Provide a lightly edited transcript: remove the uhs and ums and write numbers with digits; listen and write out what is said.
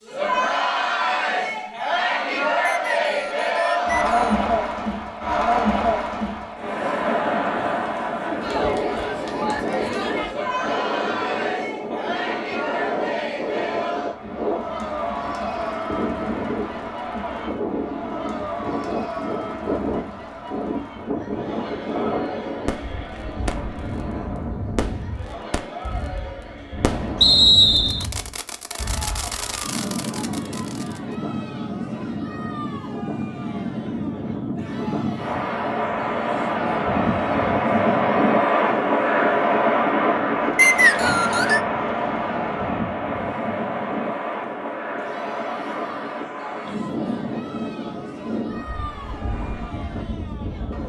(no speech)